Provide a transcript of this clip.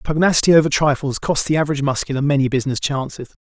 Pugnacity over trifles costs the average muscular many business chances.